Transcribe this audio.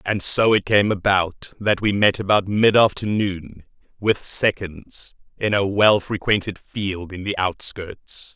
And so it came about that we met about mid-afternoon, with seconds, in a well-frequented field in the outskirts.